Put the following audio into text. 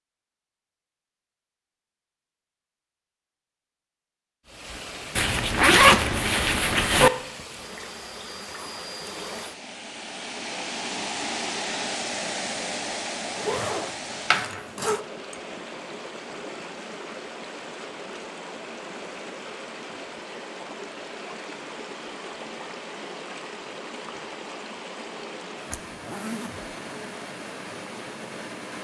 (no speech)